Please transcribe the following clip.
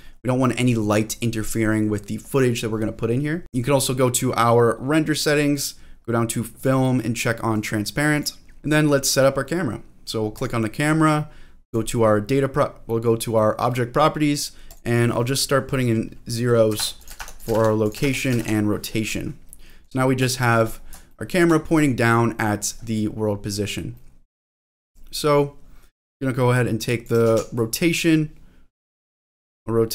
We don't want any light interfering with the footage that we're going to put in here. You could also go to our render settings, go down to film and check on transparent, and then let's set up our camera. So we'll click on the camera, go to our we'll go to our object properties, and I'll just start putting in zeros for our location and rotation. So now we just have our camera pointing down at the world position. So I'm gonna go ahead and take the rotation.